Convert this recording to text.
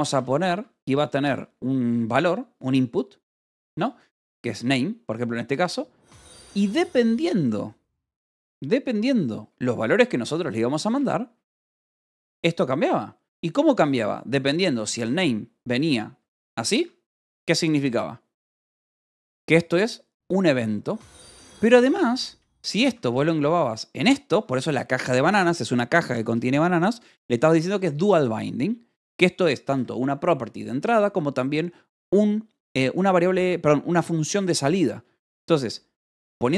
vamos a poner que va a tener un valor, un input, ¿no? Que es name, por ejemplo, en este caso. Y dependiendo los valores que nosotros le íbamos a mandar, esto cambiaba. ¿Y cómo cambiaba? Dependiendo si el name venía así, ¿qué significaba? Que esto es un evento. Pero además, si esto vos lo englobabas en esto, por eso la caja de bananas es una caja que contiene bananas, le estabas diciendo que es dual binding, que esto es tanto una property de entrada como también una función de salida. Entonces,